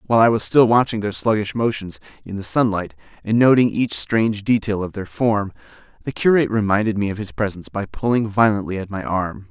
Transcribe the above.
while I was still watching their sluggish motions in the sunlight and noting each strange detail of their form, the curate reminded me of his presence by pulling violently at my arm.